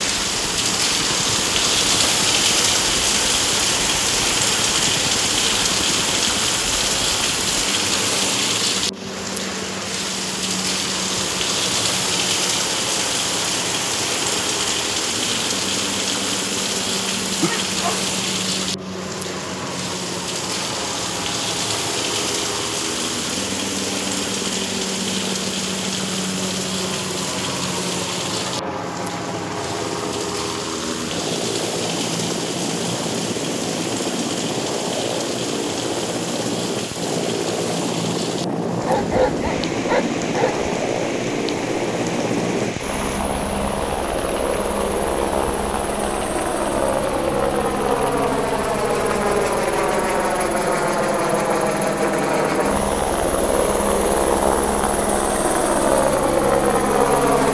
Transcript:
(no speech)